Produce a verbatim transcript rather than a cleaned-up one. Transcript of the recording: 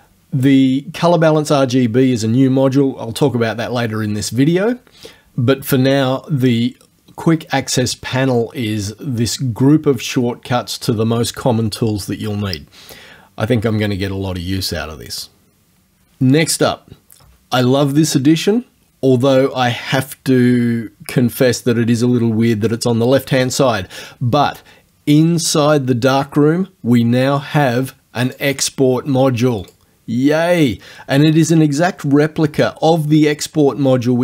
The Color Balance R G B is a new module. I'll talk about that later in this video. But for now, the Quick Access Panel is this group of shortcuts to the most common tools that you'll need. I think I'm going to get a lot of use out of this. Next up, I love this edition, although I have to confess that it is a little weird that it's on the left-hand side. But inside the darkroom, we now have an export module. Yay! And it is an exact replica of the export module